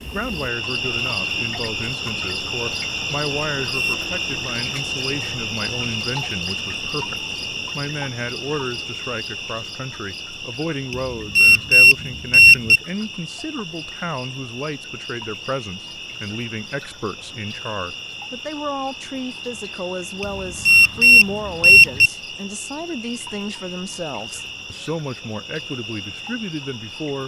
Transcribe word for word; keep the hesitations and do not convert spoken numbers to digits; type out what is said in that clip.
Ground wires were good enough in both instances, for my wires were protected by an insulation of my own invention, which was perfect. My men had orders to strike across country, avoiding roads and establishing connection with any considerable town whose lights betrayed their presence, and leaving experts in charge. But they were all tree physical as well as free moral agents, and decided these things for themselves. So much more equitably distributed than before,